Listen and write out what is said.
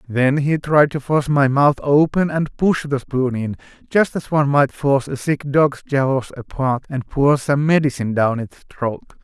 Then he tried to force my mouth open and push the spoon in, just as one might force a sick dog's jaws apart and pour some medicine down its throat.